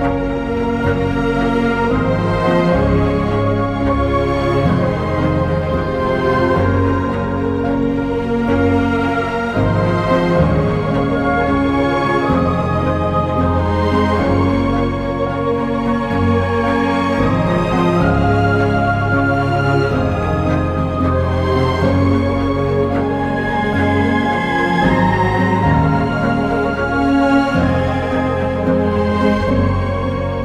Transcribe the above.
(no speech)